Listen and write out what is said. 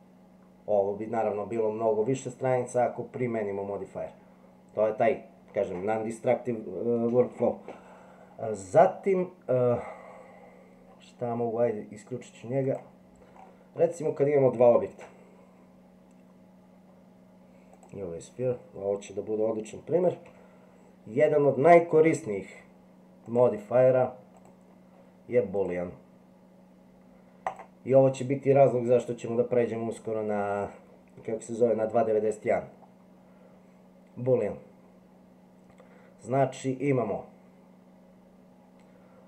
Ovo bi naravno bilo mnogo više stranica ako primenimo modifier. To je taj, kažem, non-destructive workflow. Zatim, šta mogu, ajde, isključit ću njega. Recimo kad imamo dva objekta. I ovo je sphere, ovo će da bude odličan primer. Jedan od najkorisnijih modifiera je boolean. I ovo će biti razlog zašto ćemo da pređemo uskoro na, kako se zove, na 2.91. Boolean. Znači imamo